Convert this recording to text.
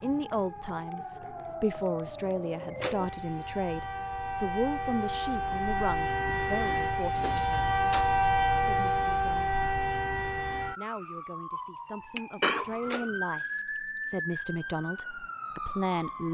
In the old times, before Australia had started in the trade, the wool from the sheep on the runs was very important to her, said Mr. Macdonald. Now you are going to see something of Australian life, said Mr. Macdonald. A plan